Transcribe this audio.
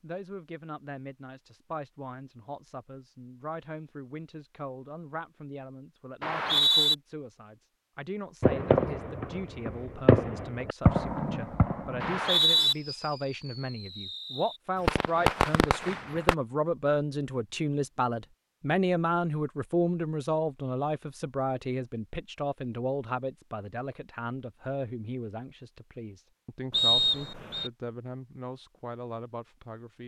Those who have given up their midnights to spiced wines and hot suppers and ride home through winter's cold, unwrapped from the elements, will at last be recorded suicides. I do not say that it is the duty of all persons to make such signature, but I do say that it will be the salvation of many of you. What foul sprite turned the sweet rhythm of Robert Burns into a tuneless ballad? Many a man who had reformed and resolved on a life of sobriety has been pitched off into old habits by the delicate hand of her whom he was anxious to please. Something tells me that Debenham knows quite a lot about photography.